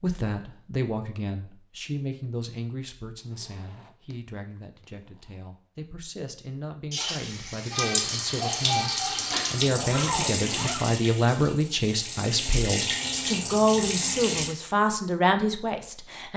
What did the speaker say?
With that, they walk again, she making those angry spurts in the sand, he dragging that dejected tail. They persist in not being frightened by the gold and silver camels, and they are banded together to defy the elaborately chased ice pails. The gold and silver was fastened around his waist,